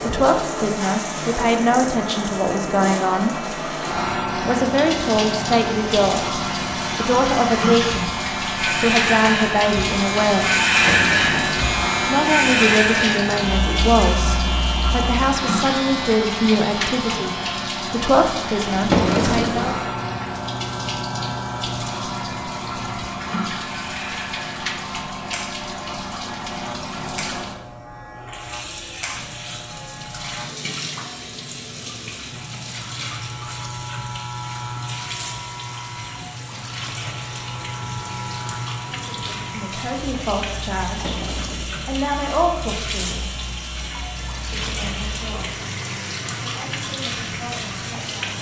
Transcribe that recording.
The 12th Stiffness, who paid no attention to what was going on, was a very tall, stately girl, the daughter of a deacon, who had drowned her baby in a well. Not only did everything remain as it was, but the house was suddenly filled with new activity. The 12th prisoner was made very... a totally false charge, and now they're all cooked in.